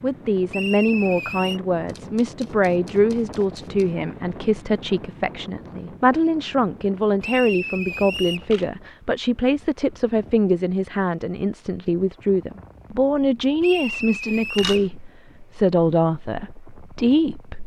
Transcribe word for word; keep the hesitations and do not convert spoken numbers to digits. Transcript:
With these and many more kind words, Mister Bray drew his daughter to him and kissed her cheek affectionately. Madeline shrunk involuntarily from the goblin figure, but she placed the tips of her fingers in his hand and instantly withdrew them. "Born a genius, Mister Nickleby," said old Arthur. "Deep,